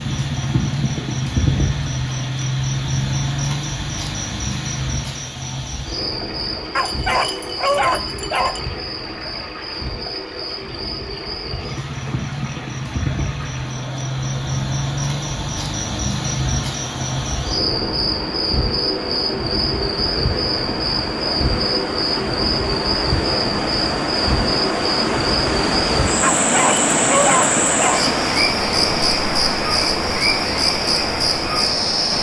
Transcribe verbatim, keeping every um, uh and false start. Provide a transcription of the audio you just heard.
(no speech)